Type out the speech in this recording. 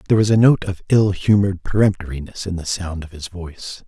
There was a note of ill-humored peremptoriness in the sound of his voice.